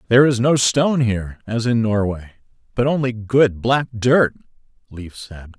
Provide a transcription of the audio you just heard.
There is no stone here, as in Norway, but only good black dirt, Leif said.